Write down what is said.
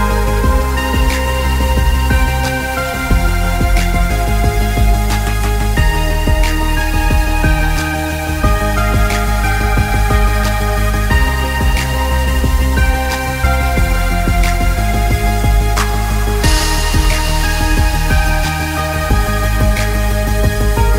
(no speech)